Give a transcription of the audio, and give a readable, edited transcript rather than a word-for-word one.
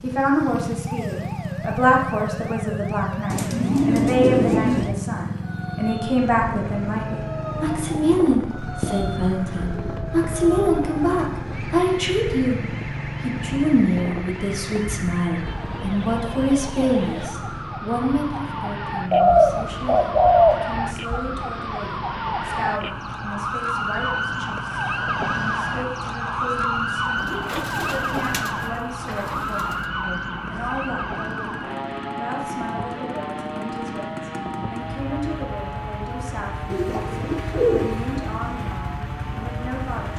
He found the horses feeding, a black horse that was of the Black Knight, and a bay of the Knight of the Sun, and he came back with them lightly. Maximilian, said Valentine, Maximilian, come back, I entreat you. He drew near with a sweet smile, and but for his paleness, one might have thought him more socially, came slowly toward the lady, scowling, and his face white as chalk, and he spoke to her coldly and sternly, looking at his bloody sword before him, and all that Ralph smiled at the world and went his ways, and came into the wood where due south was the where he went on and would no thought of